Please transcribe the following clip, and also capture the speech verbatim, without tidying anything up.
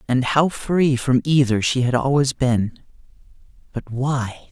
and how free from either she had always been. But why?